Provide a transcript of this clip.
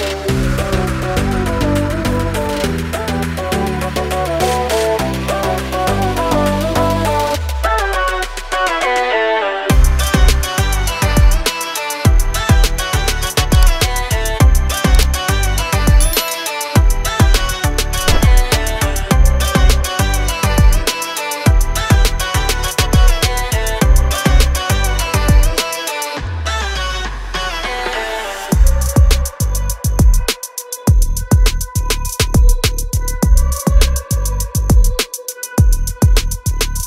(no speech)